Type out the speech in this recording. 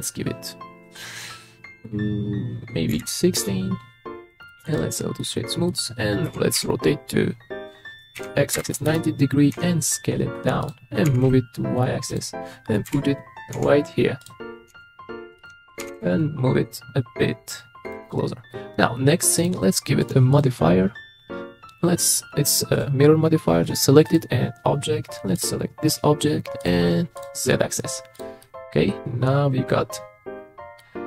Let's give it maybe 16. And let's go to straight smooths and let's rotate to x-axis 90 degree and scale it down and move it to y-axis and put it right here and move it a bit closer. Now next thing, let's give it a modifier. It's a mirror modifier. Just select it and object. Let's select this object and z-axis. Okay, now we got